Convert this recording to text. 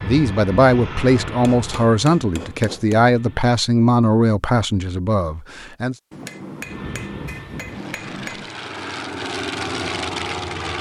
These, by the by, were placed almost horizontally to catch the eye of the passing monorail passengers above, and